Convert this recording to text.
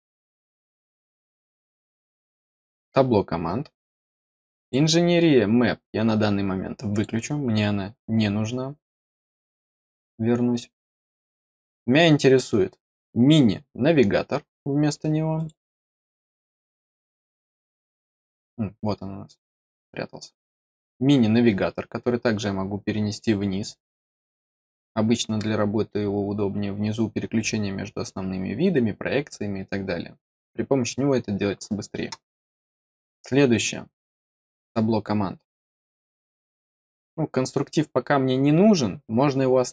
Табло команд. Инженерия Map я на данный момент выключу, мне она не нужна. Вернусь. Меня интересует мини-навигатор вместо него. Вот он у нас спрятался. Мини-навигатор, который также я могу перенести вниз. Обычно для работы его удобнее внизу переключения между основными видами, проекциями и так далее. При помощи него это делается быстрее. Следующее. Табло команд. Конструктив пока мне не нужен, можно его оставить.